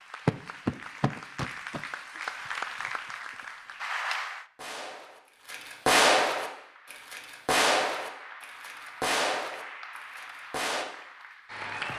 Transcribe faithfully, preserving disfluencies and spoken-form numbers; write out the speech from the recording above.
(no speech)